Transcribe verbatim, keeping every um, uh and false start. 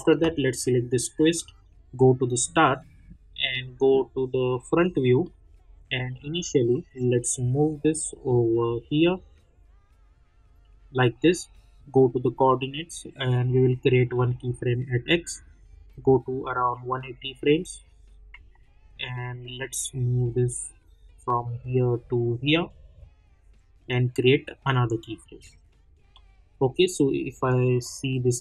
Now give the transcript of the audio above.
After that, let's select this quest, go to the start and go to the front view, and initially let's move this over here like this. Go to the coordinates and we will create one keyframe at X. Go to around one hundred eighty frames and let's move this from here to here and create another keyframe. Okay, so if I see this